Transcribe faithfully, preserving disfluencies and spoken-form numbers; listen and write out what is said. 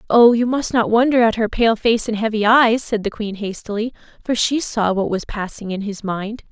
"Oh, you must not wonder at her pale face and heavy eyes," said the queen hastily, for she saw what was passing in his mind.